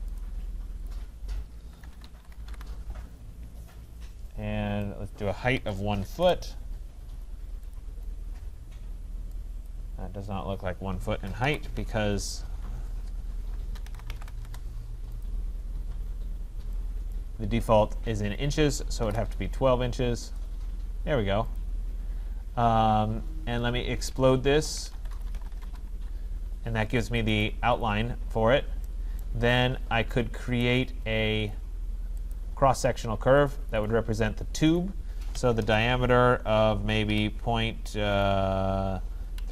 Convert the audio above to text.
And let's do a height of 1 foot. That does not look like 1 foot in height because the default is in inches, so it would have to be 12 inches. There we go. And let me explode this, and that gives me the outline for it. Then I could create a cross-sectional curve that would represent the tube. So the diameter of maybe 0.3